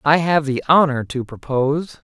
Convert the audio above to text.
I have the honor to propose